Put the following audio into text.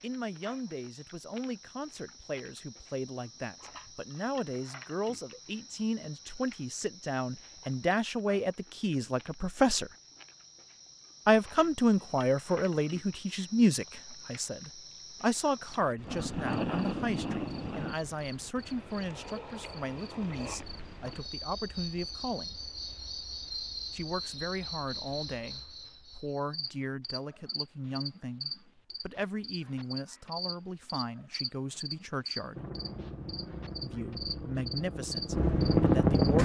In my young days, it was only concert players who played like that, but nowadays, girls of 18 and 20 sit down and dash away at the keys like a professor. I have come to inquire for a lady who teaches music, I said. I saw a card just now on the high street, and as I am searching for an instructress for my little niece, I took the opportunity of calling. She works very hard all day. Poor, dear, delicate-looking young thing. But every evening, when it's tolerably fine, she goes to the churchyard. View, magnificent, and at the